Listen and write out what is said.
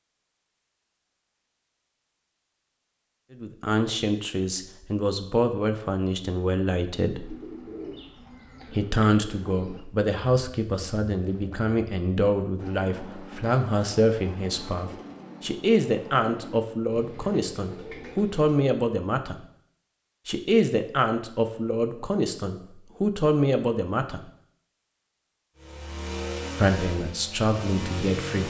With ancient trees and was both well furnished and well lighted. He turned to go, but the housekeeper, suddenly becoming endowed with life, flung herself in his path. "She is the aunt of Lord Coniston, who told me about the matter. She is the aunt of Lord Coniston, who told me about the matter," cried Bernard, struggling to get free.